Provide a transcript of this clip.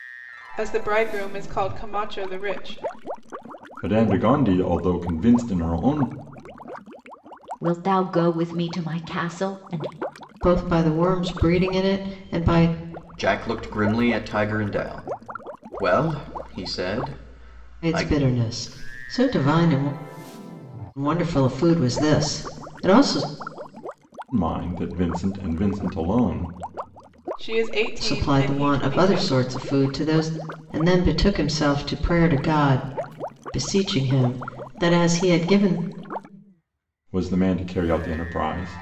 as the bridegroom is called Camacho the Rich. Madame de Gondi, although convinced in her own... Wilt thou go with me to my castle, and... Both by the worms breeding in it, and by... Jack looked grimly at Tiger and Dal. Well, he said... Its bitterness. So divine and wonderful a food was this. It also... Mind that Vincent and Vincent alone... She is 18 supplied the want of other sorts of food to those, and then betook himself to prayer to God, beseeching him that as he had given... Was the man to carry out the enterprise?